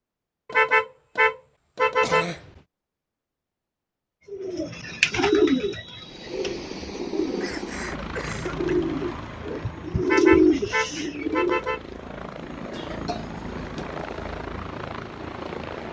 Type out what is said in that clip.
(no speech)